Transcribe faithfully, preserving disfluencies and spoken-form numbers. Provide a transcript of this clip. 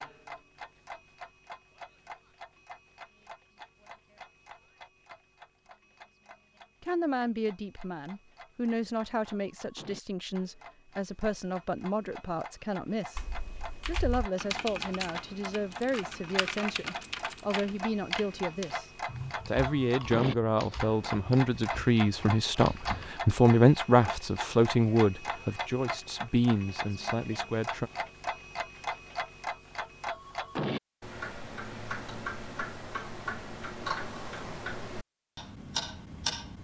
Can the man be a deep man, who knows not how to make such distinctions as a person of but moderate parts cannot miss? Mister Lovelace has fault enow to deserve very severe censure, although he be not guilty of this. So every year Joam Garral felled some hundreds of trees from his stock, and formed immense rafts of floating wood, of joists, beams, and slightly squared trunks.